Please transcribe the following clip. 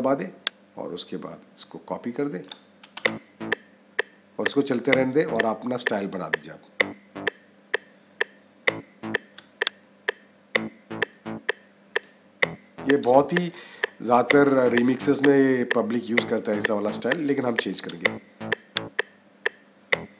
दबा दे और उसके बाद इसको कॉपी कर दे और इसको चलते रहने दे और अपना स्टाइल बना दीजिए आप। ये बहुत ही ज़्यादातर रीमिक्सेस में पब्लिक यूज़ करता है ऐसा वाला स्टाइल, लेकिन हम चेंज करेंगे।